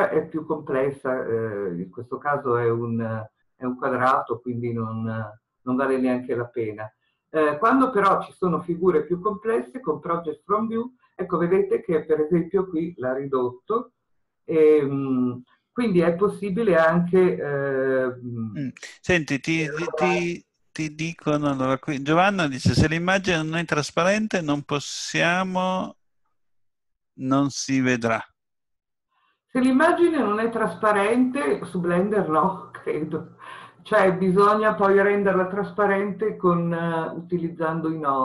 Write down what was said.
è più complessa, in questo caso è un quadrato, quindi non vale neanche la pena. Quando però ci sono figure più complesse con Project from View, ecco, vedete che per esempio qui l'ha ridotto, quindi è possibile anche... Senti, ti dicono, allora qui Giovanna dice: se l'immagine non è trasparente non si vedrà. Se l'immagine non è trasparente, su Blender no, credo. Cioè bisogna poi renderla trasparente utilizzando i nodi.